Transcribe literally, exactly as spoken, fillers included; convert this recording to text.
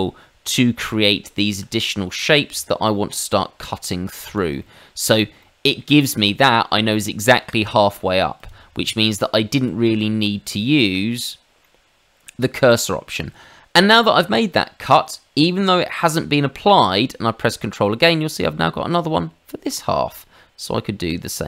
to create these additional shapes that I want to start cutting through. So it gives me that, I know, is exactly halfway up, which means that I didn't really need to use the cursor option. And now that I've made that cut, even though it hasn't been applied, and I press Control again, you'll see I've now got another one for this half. So I could do the same.